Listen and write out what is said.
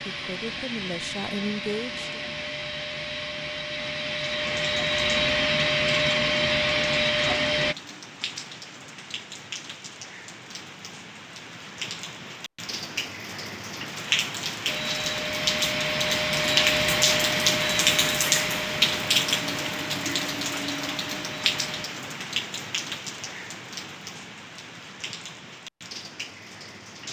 recruited the militia and engaged